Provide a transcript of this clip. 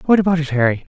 What about it, Harry?